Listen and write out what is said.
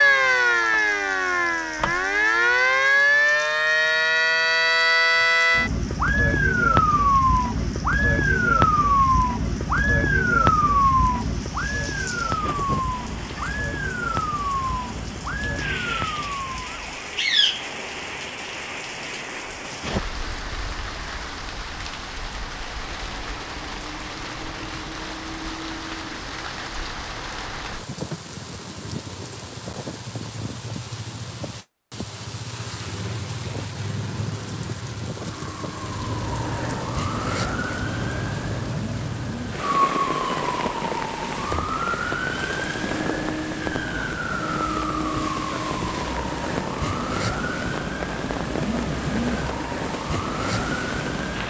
(no speech)